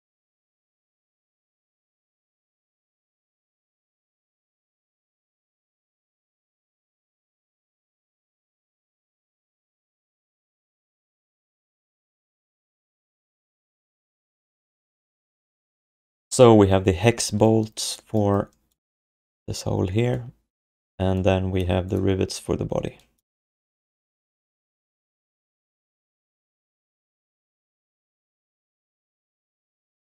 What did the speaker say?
So we have the hex bolts for this hole here, and then we have the rivets for the body.